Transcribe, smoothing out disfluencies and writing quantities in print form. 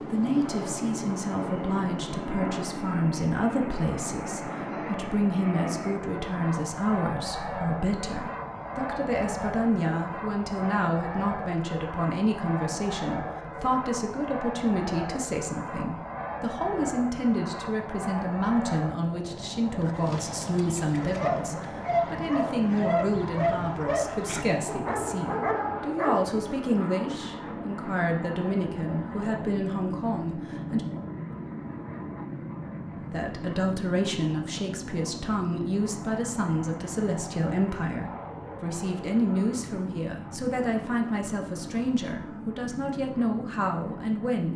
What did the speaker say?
The native sees himself obliged to purchase farms in other places, which bring him as good returns as ours, or better. Dr. de Espadaña, who until now had not ventured upon any conversation, thought this a good opportunity to say something. The hall is intended to represent a mountain on which the Shinto gods slew some devils, but anything more rude and barbarous could scarcely be seen. Do you also speak English? Inquired the Dominican, who had been in Hong Kong, and that adulteration of Shakespeare's tongue used by the sons of the Celestial Empire. Received any news from here, so that I find myself a stranger, who does not yet know how and when